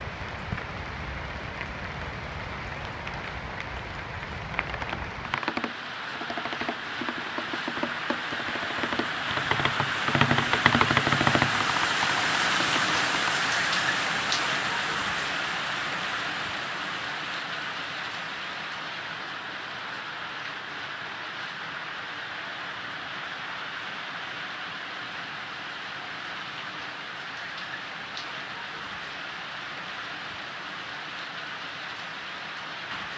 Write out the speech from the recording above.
(no speech)